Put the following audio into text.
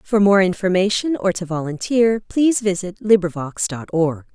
For more information or to volunteer, please visit LibriVox.org.